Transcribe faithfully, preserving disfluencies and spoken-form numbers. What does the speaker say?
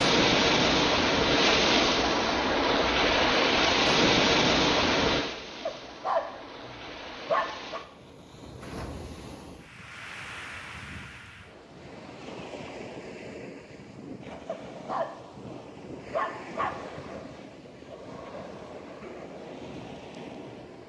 (no speech)